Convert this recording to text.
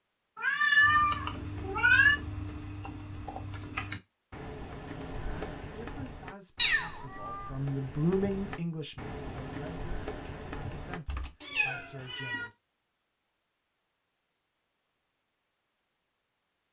As possible from the blooming Englishman presented by Sir James.